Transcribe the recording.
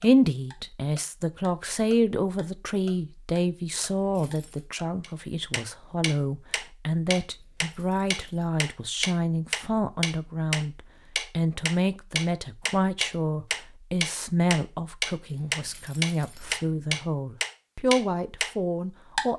Indeed, as the clock sailed over the tree, Davy saw that the trunk of it was hollow, and that a bright light was shining far underground, and to make the matter quite sure, a smell of cooking was coming up through the hole. Pure white, fawn, or